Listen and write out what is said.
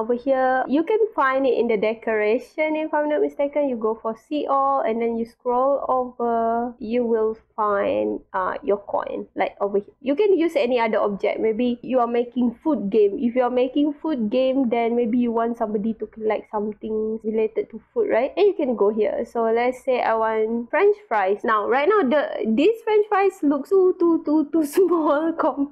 Over here, you can find it in the decoration. If I'm not mistaken, you go for see all and then you scroll over. You will find your coin, like over here. You can use any other object. Maybe you are making food game. If you are making food game, then maybe you want somebody to collect something related to food, right? And you can go here. So let's say I want French fries. Now, right now, these French fries look too small